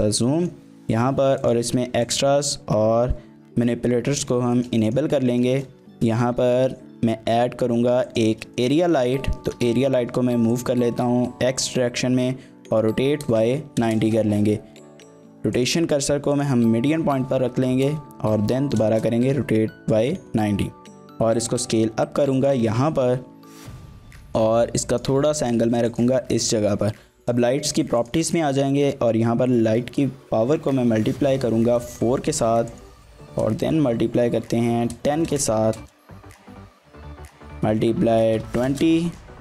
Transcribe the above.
Zoom यहाँ पर और इसमें एक्स्ट्रास और मैनिपुलेटर्स को हम इनेबल कर लेंगे। यहाँ पर मैं ऐड करूँगा एक एरिया लाइट, तो एरिया लाइट को मैं मूव कर लेता हूँ एक्स डायरेक्शन में और रोटेट बाय 90 कर लेंगे। रोटेशन कर्सर को मैं हम मीडियन पॉइंट पर रख लेंगे और देन दोबारा करेंगे रोटेट बाय 90 और इसको स्केल अप करूँगा यहाँ पर और इसका थोड़ा सा एंगल मैं रखूँगा इस जगह पर। अब लाइट्स की प्रॉपर्टीज़ में आ जाएंगे और यहाँ पर लाइट की पावर को मैं मल्टीप्लाई करूँगा 4 के साथ और देन मल्टीप्लाई करते हैं 10 के साथ, मल्टीप्लाई 20